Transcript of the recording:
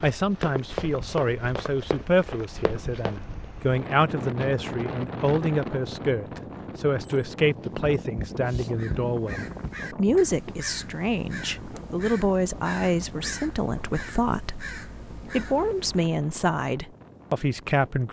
I sometimes feel sorry I'm so superfluous here, said Anna, going out of the nursery and holding up her skirt so as to escape the plaything standing in the doorway. Music is strange. The little boy's eyes were scintillant with thought. It warms me inside. Off his cap and